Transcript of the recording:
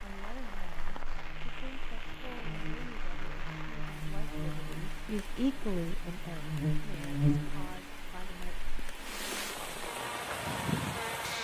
On the other hand, to think that full and life liberty is equally an error.